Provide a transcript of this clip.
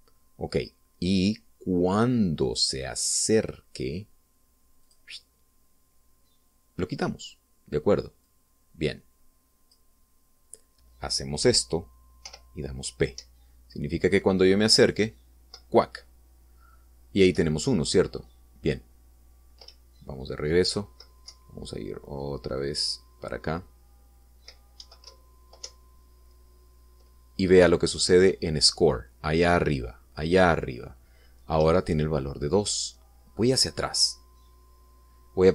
Ok, y cuando se acerque, lo quitamos. ¿De acuerdo? Bien. Hacemos esto y damos P. Significa que cuando yo me acerque, ¡cuac! Y ahí tenemos 1, ¿cierto? Bien. Vamos de regreso. Vamos a ir otra vez para acá. Y vea lo que sucede en score. Allá arriba. Allá arriba. Ahora tiene el valor de 2. Voy hacia atrás.